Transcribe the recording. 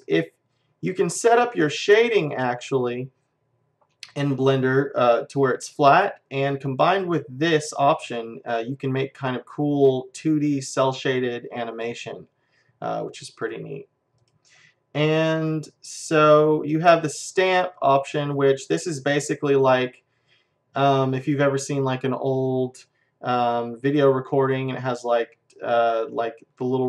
if you can set up your shading actually in Blender to where it's flat, and combined with this option you can make kind of cool 2D cell shaded animation, which is pretty neat. And so you have the stamp option, which this is basically like if you've ever seen like an old video recording and it has like the little